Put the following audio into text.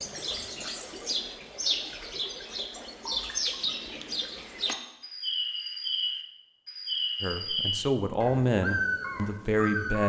her, and so would all men on the very bed.